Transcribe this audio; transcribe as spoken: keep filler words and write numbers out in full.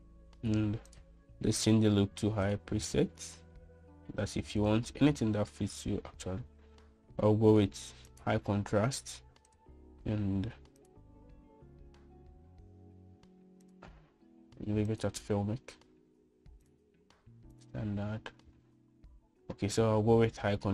and let's change the look to high presets. That's if you want anything that fits you. Actually, I'll go with high contrast and leave it at filmic standard. Okay, so I'll go with high contrast.